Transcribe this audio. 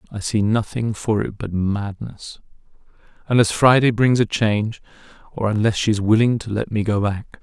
I see nothing for it but madness. Unless Friday brings a change, or unless she's willing to let me go back.